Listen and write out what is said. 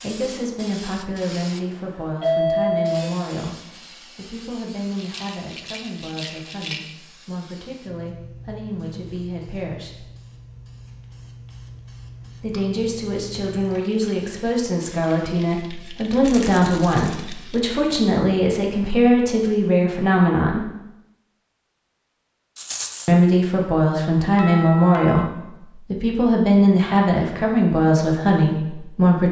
Hagis has been a popular remedy for boils from time immemorial. The people have been in the habit of covering boils with honey, more particularly honey in which a bee had perished. The dangers to which children were usually exposed in scarlatina have dwindled down to one, which fortunately is a comparatively rare phenomenon. Remedy for boils from time immemorial. The people have been in the habit of covering boils with honey, more particularly